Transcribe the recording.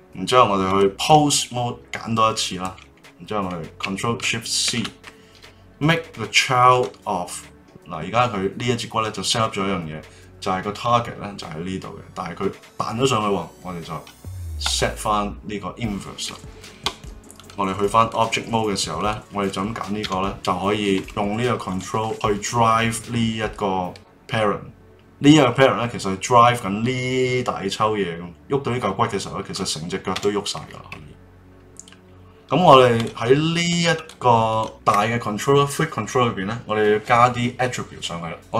然之後我哋去 Pose Mode 揀多一次啦。然之後我哋 Ctrl+Shift+C Make the child off。嗱，而家佢呢一節骨咧就 set up 咗一樣嘢，就係個 target 咧就喺呢度嘅，但係佢彈咗上去喎，我哋就 set 翻呢個 inverse 啦。我哋去翻 Object Mode 嘅時候咧，我哋就咁揀呢個咧，就可以用呢個 Control 去 drive 呢一個 parent。呢一個 parent 咧其實係 drive 緊呢大抽嘢咁，喐到呢嚿骨嘅時候咧，其實成隻腳都喐晒㗎啦。可以。咁我哋喺呢一個大嘅 control、free control 裏邊咧，我哋要加啲 attribute 上去啦。我